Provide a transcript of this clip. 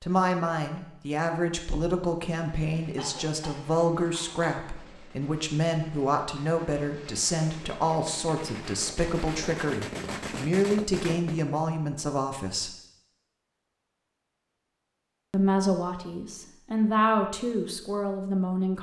To my mind, the average political campaign is just a vulgar scrap in which men who ought to know better descend to all sorts of despicable trickery, merely to gain the emoluments of office. The Mazawatis, and thou too, squirrel of the moaning